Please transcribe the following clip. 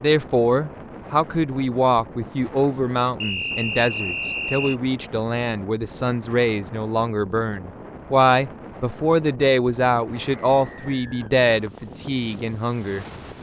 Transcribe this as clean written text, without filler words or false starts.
Therefore, how could we walk with you over mountains and deserts till we reached a land where the sun's rays no longer burn? Why, before the day was out we should all three be dead of fatigue and hunger.